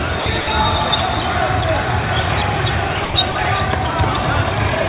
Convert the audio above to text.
(no speech)